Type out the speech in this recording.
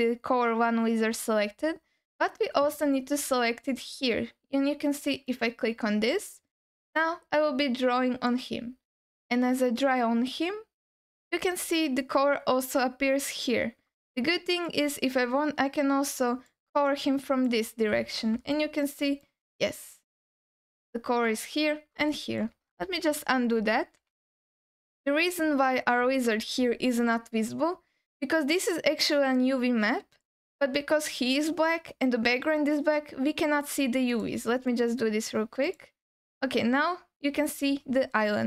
the Color One wizard selected, but we also need to select it here. And you can see if I click on this, now I will be drawing on him. And as I draw on him, you can see the color also appears here. The good thing is if I want, I can also color him from this direction. And you can see, yes, the color is here and here. Let me just undo that. The reason why our wizard here is not visible, because this is actually an UV map, but because he is black and the background is black, we cannot see the UVs. Let me just do this real quick. Okay, now you can see the island.